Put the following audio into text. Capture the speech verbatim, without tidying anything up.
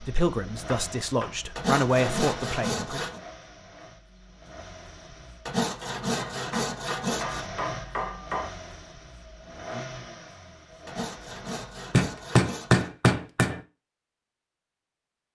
The pilgrims, thus dislodged, ran away athwart the plains.